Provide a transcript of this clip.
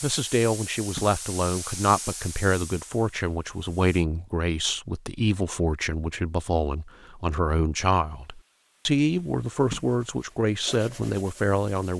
Mrs. Dale, when she was left alone, could not but compare the good fortune which was awaiting Grace with the evil fortune which had befallen on her own child. "See," were the first words which Grace said when they were fairly on their